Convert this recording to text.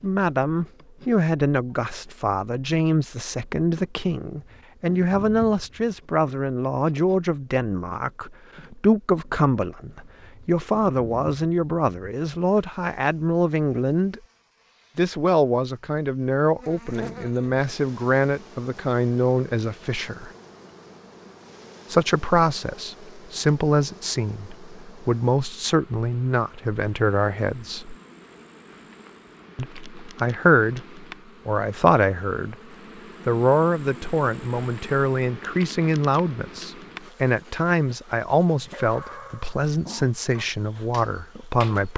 Madam, you had an august father, James II, the king, and you have an illustrious brother-in-law, George of Denmark, Duke of Cumberland. Your father was, and your brother is, Lord High Admiral of England. This well was a kind of narrow opening in the massive granite of the kind known as a fissure. Such a process, simple as it seemed, would most certainly not have entered our heads. I heard, or I thought I heard, the roar of the torrent momentarily increasing in loudness, and at times I almost felt the pleasant sensation of water upon my